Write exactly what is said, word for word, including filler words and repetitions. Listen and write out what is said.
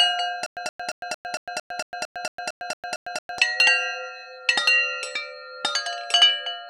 (no speech)